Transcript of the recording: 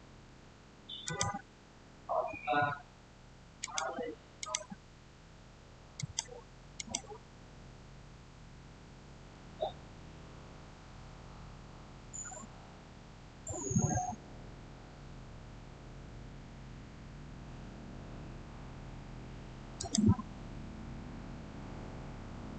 (no speech)